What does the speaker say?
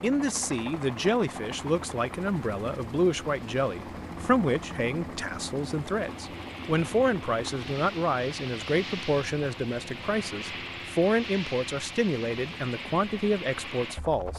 In the sea, the jellyfish looks like an umbrella of bluish-white jelly, from which hang tassels and threads. When foreign prices do not rise in as great proportion as domestic prices, foreign imports are stimulated and the quantity of exports falls.